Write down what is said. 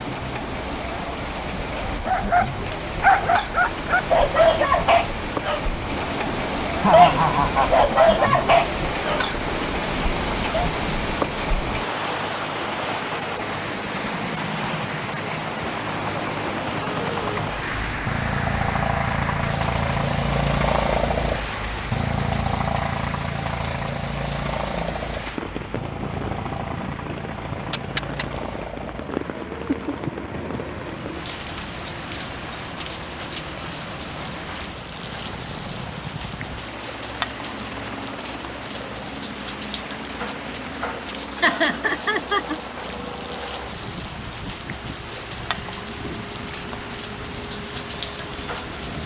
(no speech)